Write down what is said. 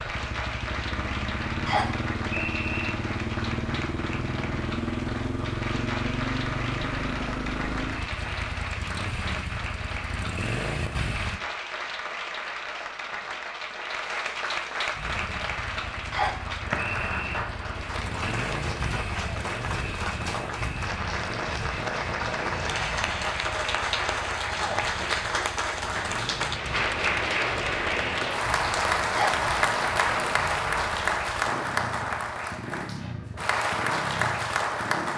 (no speech)